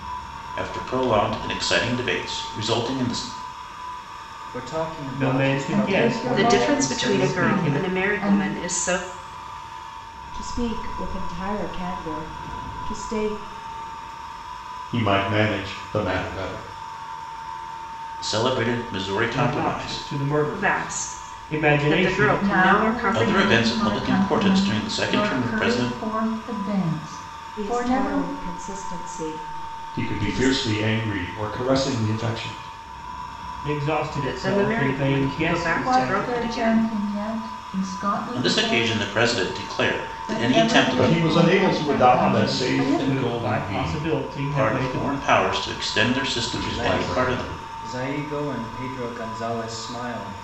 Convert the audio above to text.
After prolonged and exciting debates, resulting in this... We're talking about... The difference between a girl and a married woman is so... To speak with entire candor, to state... He might manage the matter better. Celebrated Missouri Compromise. To the murder. Vast. Imagination. That the girl can no more comprehend. Other events of public importance during the second term of President... For never consistency. He could be fiercely angry or caressingly affectionate. Exhausted itself in vain, yes, on this occasion, the President declared that any attempt... But he was unable to adopt that safe and golden possibility part of foreign powers to extend their systems by part of them. Zaigo and Pedro Gonzalez smiled.